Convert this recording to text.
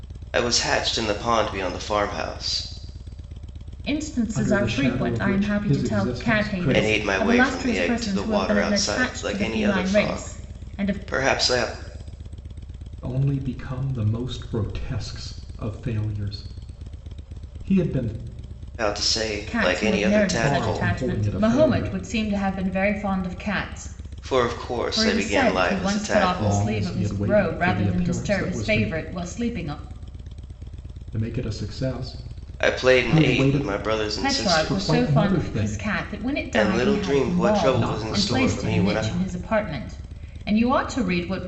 I was hatched in the pond beyond the farmhouse. Instances are frequent, I am happy to tell, cat haters, and ate my way from the egg to the water outside like any other farm. Perhaps I only become the most grotesque of failures. He had been about to say, like any other tadpole. Mahomet would seem to have been very fond of cats. For of course I began life as a tadpole. He once cut off the sleeve of his robe rather than disturb his favorite while sleeping on. To make it a success, I played and ate with my brothers and sisters. Petrarch was so fond of his cat that when it died, and little dreamed what trouble was in store for me when I in his apartment. And you ought to read what